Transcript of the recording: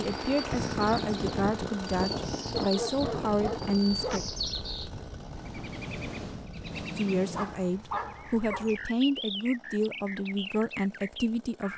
It appeared as far as the guard could judge, but I saw hurried and inspect. 2 years of age, who had retained a good deal of the vigor and activity of